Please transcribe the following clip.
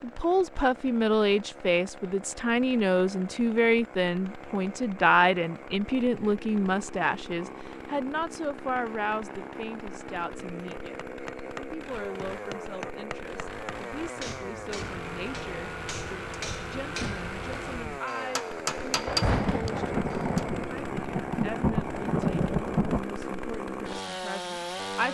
The pole's puffy middle-aged face, with its tiny nose and two very thin, pointed, dyed, and impudent-looking mustaches, had not so far aroused the faintest doubts in Negan. People are low from self-interest, but he's simply so from nature. The gentleman's eyes, evidently taken the most important person present. I